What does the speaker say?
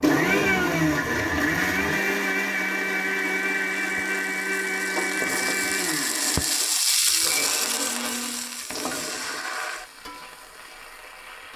(no speech)